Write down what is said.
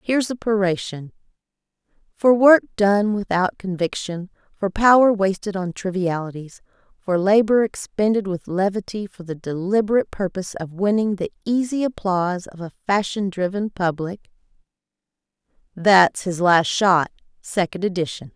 Here's the peroration. For work done without conviction, for power wasted on trivialities, for labor expended with levity for the deliberate purpose of winning the easy applause of a fashion-driven public. That's His Last Shot, 2nd edition.